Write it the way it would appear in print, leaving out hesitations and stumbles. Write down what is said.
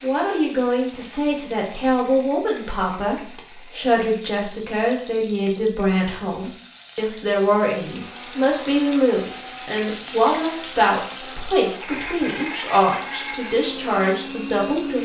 "What are you going to say to that terrible woman, papa?" shuddered Jessica as they neared the Brant home. If there were any, it must be Lulu, and what of spouts placed between each arch to discharge the double drink?